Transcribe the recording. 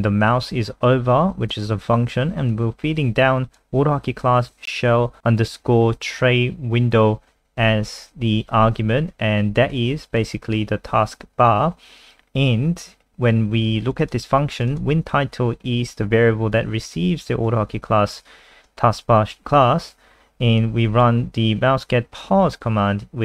The mouse is over, which is a function, and we're feeding down AutoHotkey class shell underscore tray window as the argument, and that is basically the taskbar. And when we look at this function, WinTitle is the variable that receives the AutoHotkey class taskbar class, and we run the mouse get pause command with